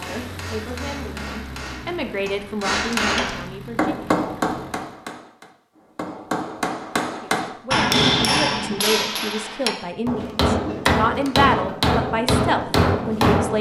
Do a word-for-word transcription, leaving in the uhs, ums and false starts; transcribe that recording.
Abraham Lincoln emigrated from Rockingham County, Virginia. Where, a year or two later, he was killed by Indians, not in battle, but by stealth, when he was later